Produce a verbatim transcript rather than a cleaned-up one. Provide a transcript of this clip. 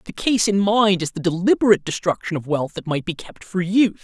The case in mind is the deliberate destruction of wealth that might be kept for youth.